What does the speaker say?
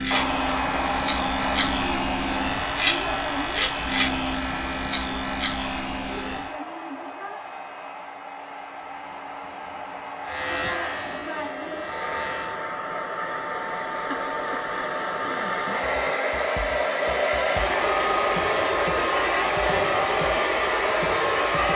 (no speech)